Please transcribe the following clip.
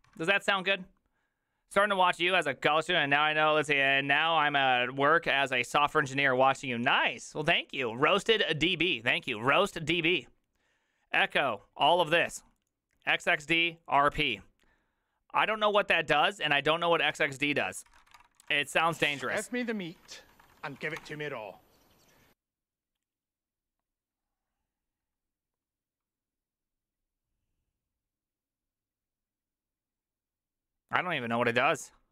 Does that sound good? Starting to watch you as a college student, and now I know, let's see, and now I'm at work as a software engineer watching you. Nice. Well, thank you. Roasted DB. Thank you. Roast DB. Echo. All of this. XXD RP. I don't know what that does, and I don't know what XXD does. It sounds dangerous. Give me the meat and give it to me raw. I don't even know what it does.